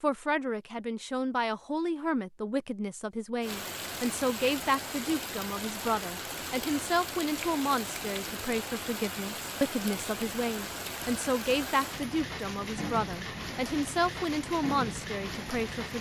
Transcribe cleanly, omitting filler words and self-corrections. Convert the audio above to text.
For Frederick had been shown by a holy hermit the wickedness of his ways, and so gave back the dukedom of his brother, and himself went into a monastery to pray for forgiveness, wickedness of his ways, and so gave back the dukedom of his brother, and himself went into a monastery to pray for forgiveness.